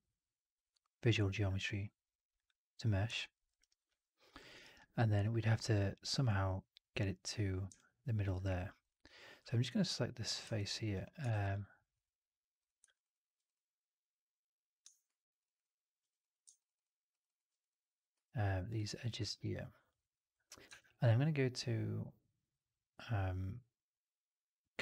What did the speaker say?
visual geometry to mesh. And then we'd have to somehow get it to the middle there. So I'm just going to select this face here. These edges here. And I'm going to go to